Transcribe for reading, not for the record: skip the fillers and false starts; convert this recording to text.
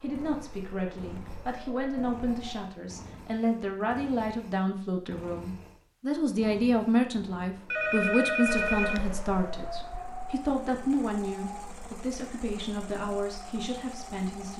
He did not speak rapidly, but he went and opened the shutters and let the ruddy light of dawn flood the room. That was the idea of merchant life with which Mr. Thornton had started. He thought that no one knew that this occupation of the hours he should have spent in his